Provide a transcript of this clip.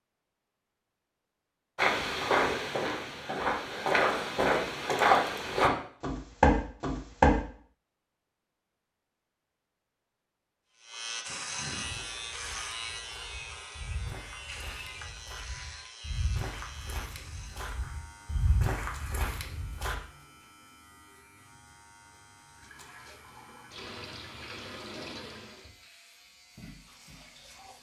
(no speech)